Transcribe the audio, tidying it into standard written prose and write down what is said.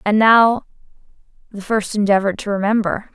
And now, the first endeavor to remember.